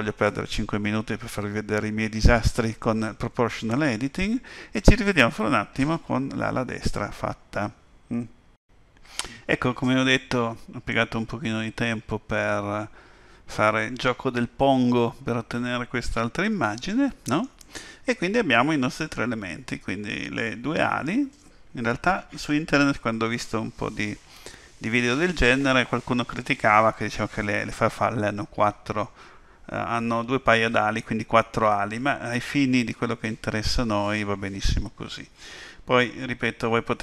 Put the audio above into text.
voglio perdere 5 minuti per farvi vedere i miei disastri con proportional editing e ci rivediamo fra un attimo con l'ala destra fatta. Ecco, come ho detto, ho piegato un pochino di tempo per fare il gioco del pongo per ottenere quest'altra immagine, no? E quindi abbiamo i nostri 3 elementi, quindi le 2 ali. In realtà su internet, quando ho visto un po' di video del genere, qualcuno criticava che diceva che le farfalle hanno 2 paia d'ali, quindi 4 ali, ma ai fini di quello che interessa a noi va benissimo così. Poi, ripeto, voi potete